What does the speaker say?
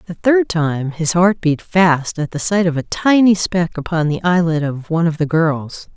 The third time, his heart beat fast at the sight of a tiny speck upon the eyelid of one of the girls.